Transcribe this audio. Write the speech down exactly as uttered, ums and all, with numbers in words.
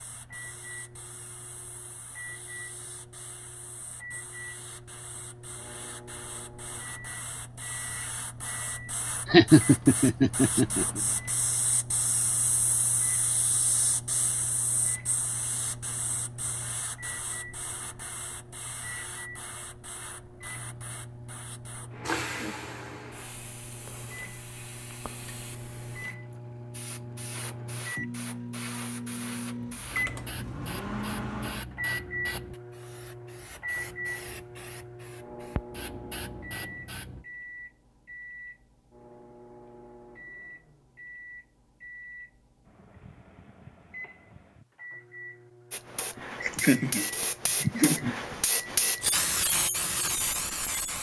(no speech)